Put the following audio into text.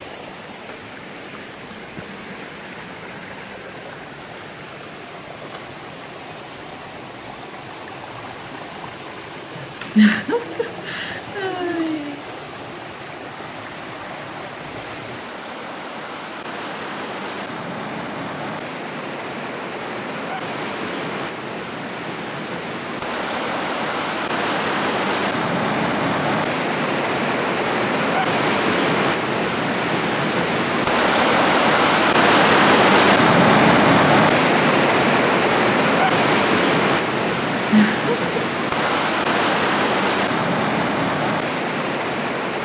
Ay.